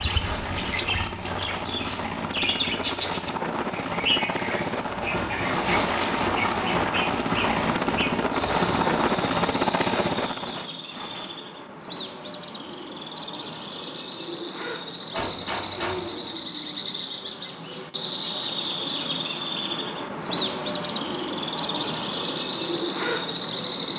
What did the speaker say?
(no speech)